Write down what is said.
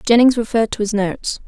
Jennings referred to his notes.